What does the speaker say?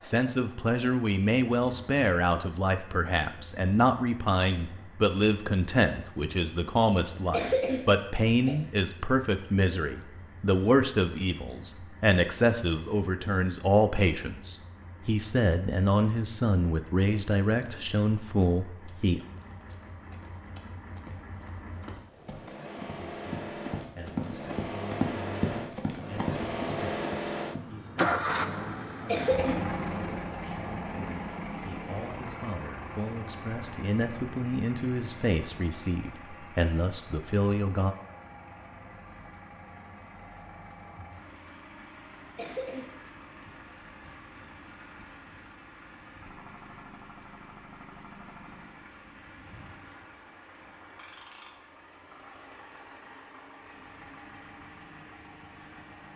Sense of pleasure we may well spare out of life perhaps, and not repine, but live content, which is the calmest life. But pain is perfect misery, the worst of evils, and excessive overturns all patience. He said, and on his sun with rays direct shone full, full expressed ineffably into his face received, and thus the filial God